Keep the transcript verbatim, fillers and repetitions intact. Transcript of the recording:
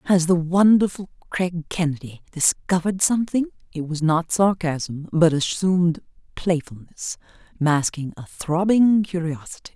Has the wonderful Craig Kennedy discovered something?" It was not sarcasm, but assumed playfulness, masking a throbbing curiosity.